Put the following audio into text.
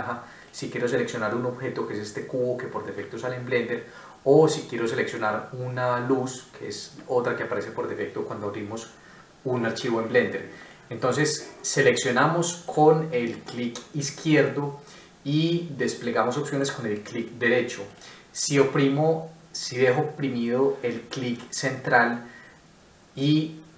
si quiero seleccionar un objeto que es este cubo que por defecto sale en Blender, o si quiero seleccionar una luz que es otra que aparece por defecto cuando abrimos un archivo en Blender. Entonces seleccionamos con el clic izquierdo y desplegamos opciones con el clic derecho. Si dejo oprimido el clic central y